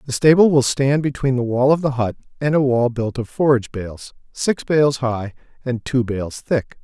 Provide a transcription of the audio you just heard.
The stable will stand between the wall of the hut and a wall built of forage bales, 6 bales high and 2 bales thick.